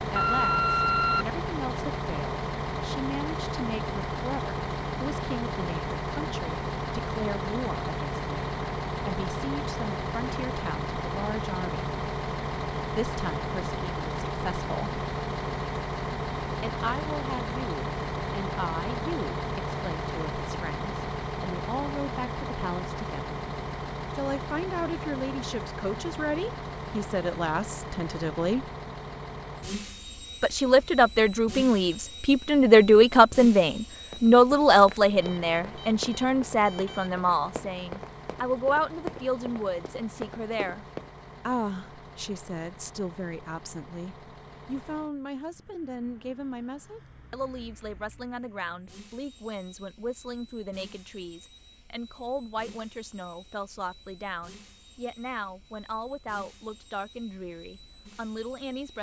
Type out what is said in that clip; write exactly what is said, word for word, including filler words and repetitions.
At last, when everything else had failed, she managed to make her brother, who was king of the neighbouring country, declare war against the emperor, and besiege some of the frontier towns with a large army. This time her scheme was successful. "And I will have you, and I you," exclaimed two of his friends, and they all rode back to the palace together. "Shall I find out if your ladyship's coach is ready?" he said at last, tentatively. But she lifted up their drooping leaves, peeped into their dewy cups in vain. No little elf lay hidden there, and she turned sadly from them all, saying, "I will go out into the fields and woods and seek her there." "Ah," she said, still very absently, "you found my husband and gave him my message?" Yellow leaves lay rustling on the ground, bleak winds went whistling through the naked trees, and cold white winter snow fell softly down. Yet now, when all without looked dark and dreary, on little Annie's breast